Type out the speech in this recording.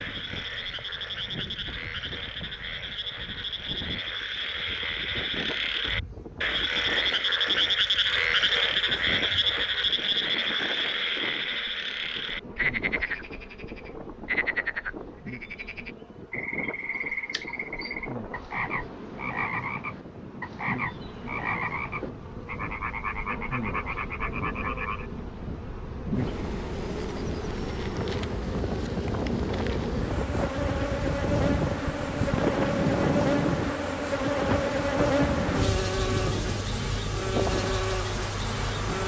(no speech)